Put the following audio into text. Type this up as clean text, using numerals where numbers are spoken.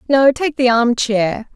No, take the armchair.